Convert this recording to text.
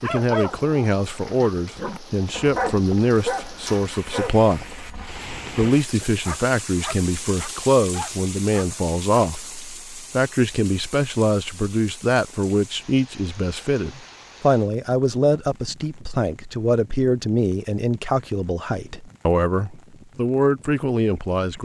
We can have a clearinghouse for orders and ship from the nearest source of supply. The least efficient factories can be first closed when demand falls off. Factories can be specialized to produce that for which each is best fitted. Finally, I was led up a steep plank to what appeared to me an incalculable height. However, the word frequently implies